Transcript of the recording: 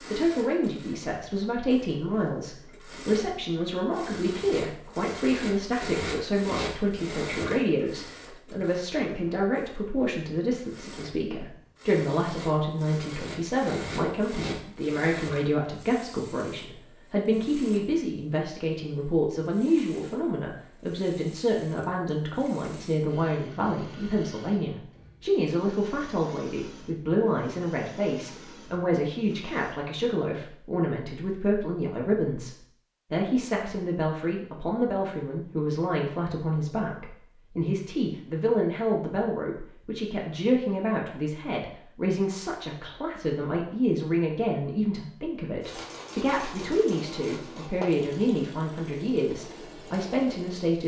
The total range of these sets was about 18 miles. The reception was remarkably clear, quite free from the static that so marked 20th century radios, and of a strength in direct proportion to the distance of the speaker. During the latter part of 1927, my company, the American Radioactive Gas Corporation, had been keeping me busy investigating reports of unusual phenomena observed in certain abandoned coal mines near the Wyoming Valley in Pennsylvania. She is a little fat old lady, with blue eyes and a red face, and wears a huge cap like a sugar loaf, ornamented with purple and yellow ribbons. There he sat in the belfry, upon the belfryman, who was lying flat upon his back. In his teeth the villain held the bell rope, which he kept jerking about with his head, raising such a clatter that my ears ring again even to think of it. The gap between these two, a period of nearly 500 years, I spent in a state